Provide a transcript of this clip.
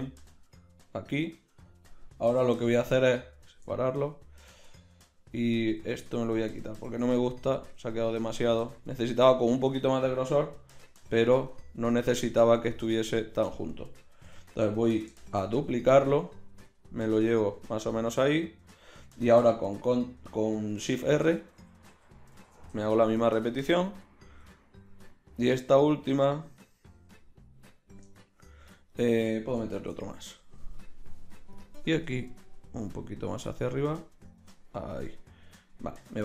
aquí. Ahora lo que voy a hacer es separarlo. Y esto me lo voy a quitar porque no me gusta, se ha quedado demasiado. Necesitaba con un poquito más de grosor, pero no necesitaba que estuviese tan junto. Entonces voy a duplicarlo, me lo llevo más o menos ahí. Y ahora con Shift R me hago la misma repetición. Y esta última puedo meterle otro más. Y aquí un poquito más hacia arriba. Ahí. Vale,